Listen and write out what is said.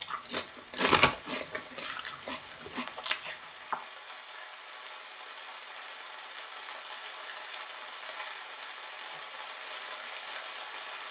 (no speech)